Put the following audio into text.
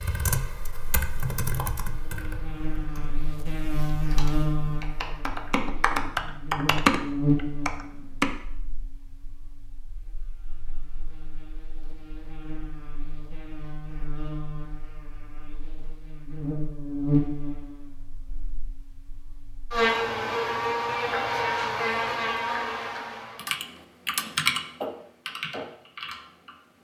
(no speech)